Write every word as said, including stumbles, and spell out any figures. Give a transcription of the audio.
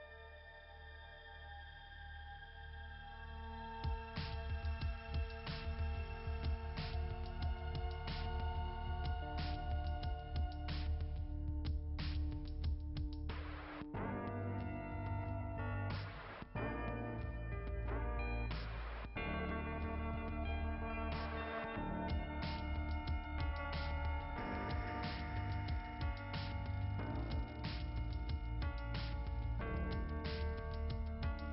(no speech)